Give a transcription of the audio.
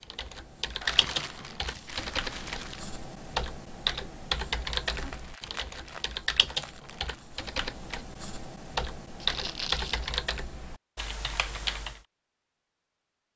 (no speech)